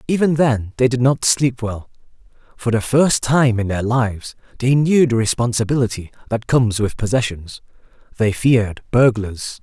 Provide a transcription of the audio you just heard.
Even then, they did not sleep well. For the first time in their lives, they knew the responsibility that comes with possessions. They feared burglars.